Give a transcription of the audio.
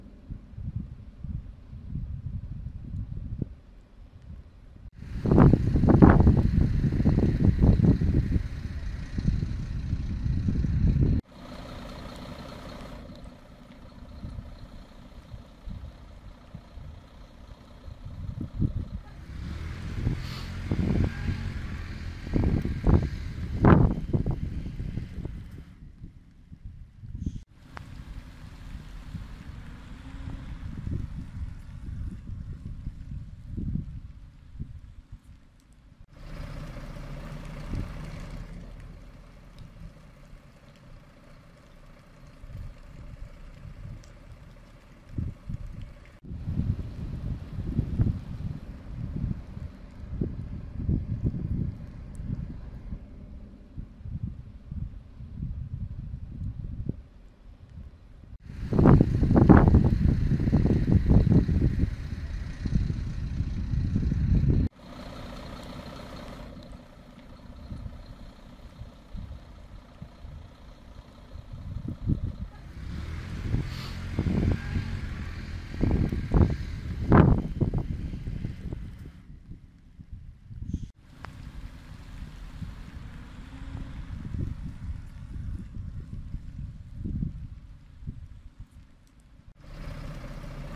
(no speech)